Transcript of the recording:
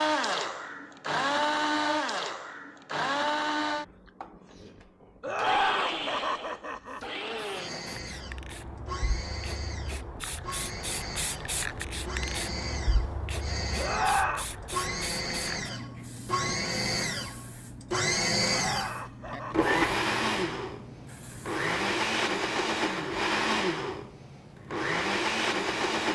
(no speech)